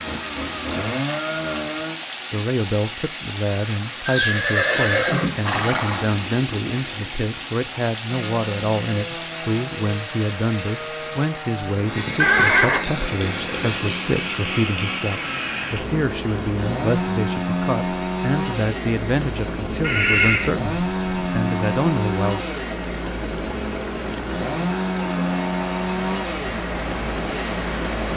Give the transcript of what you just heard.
The rail bell took the lad and tied him to a pole, and let him down gently into the pit, for it had no water at all in it, who, when he had done this, went his way to seek for such pasturage as was fit for feeding his flocks. The fear she would be in lest they should be caught, and that the advantage of concealment was uncertain, and that only while